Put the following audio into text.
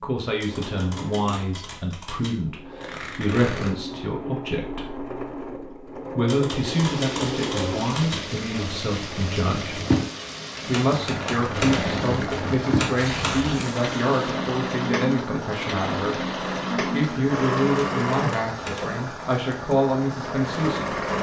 Of course, I use the term wise and prudent with reference to your object. Whether the pursuit of that object is wise, only yourself can judge. We must secure proof from Mrs. Grange being in that yard before we can get any confession out of her. If you will leave it in my hands, Miss Wren, I shall call on Mrs. Bensusan.